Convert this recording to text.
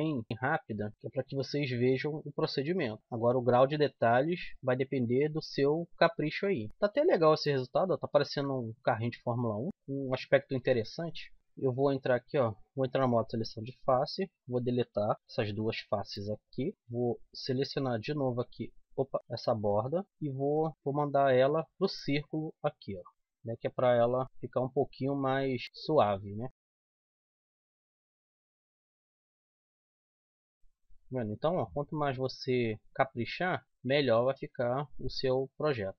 bem rápida, que é para que vocês vejam o procedimento. Agora o grau de detalhes vai depender do seu capricho aí. Tá até legal esse resultado, ó, tá parecendo um carrinho de Fórmula 1, um aspecto interessante. Eu vou entrar aqui, ó, vou entrar no modo seleção de face, vou deletar essas duas faces aqui, vou selecionar de novo aqui, essa borda e vou mandar ela pro círculo aqui, ó, né, que é para ela ficar um pouquinho mais suave, né? Então, ó, quanto mais você caprichar, melhor vai ficar o seu projeto.